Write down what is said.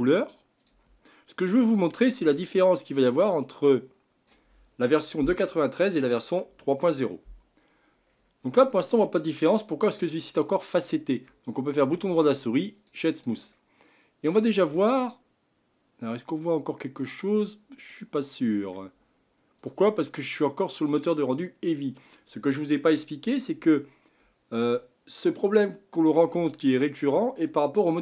couleurs. Ce que je veux vous montrer, c'est la différence qu'il va y avoir entre la version 2.93 et la version 3.0. Donc là, pour l'instant, on ne voit pas de différence. Pourquoi? Parce que celui-ci est encore facetté. Donc on peut faire bouton droit de la souris, Shade Smooth. Et on va déjà voir... Alors, est-ce qu'on voit encore quelque chose? Je ne suis pas sûr. Pourquoi? Parce que je suis encore sur le moteur de rendu Eevee. Ce que je ne vous ai pas expliqué, c'est que ce problème qu'on le rencontre qui est récurrent est par rapport au moteur